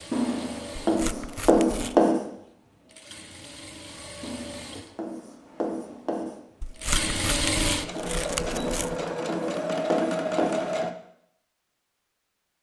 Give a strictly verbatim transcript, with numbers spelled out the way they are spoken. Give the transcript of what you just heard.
(no speech)